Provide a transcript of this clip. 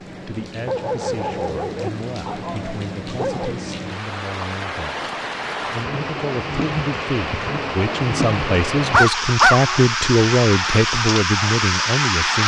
to the edge of the seashore and left between the Tacitus and the Moraine Gulf, an interval of 300 feet, which in some places was contracted to a road capable of admitting only a single